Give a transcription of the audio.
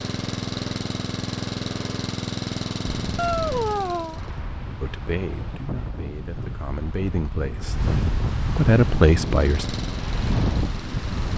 Go to bathe. Do not bathe at the common bathing place, but at a place by yourself.